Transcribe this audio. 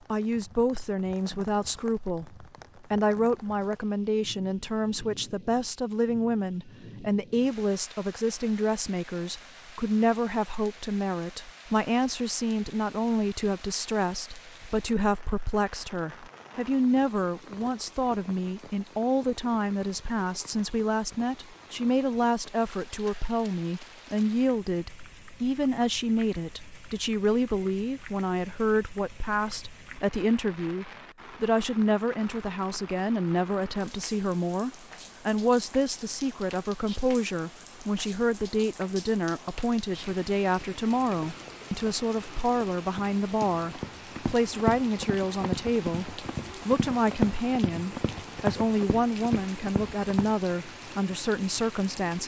I used both their names without scruple, and I wrote my recommendation in terms which the best of living women and the ablest of existing dressmakers could never have hoped to merit. My answer seemed not only to have distressed, but to have perplexed her. "Have you never once thought of me in all the time that has passed since we last met?" She made a last effort to repel me, and yielded even as she made it. Did she really believe, when I had heard what passed at the interview, that I should never enter the house again, and never attempt to see her more? And was this the secret of her composure when she heard the date of the dinner appointed for the day after to morrow? Into a sort of parlor behind the bar, placed writing materials on the table, looked at my companion as only one woman can look at another under certain circumstances.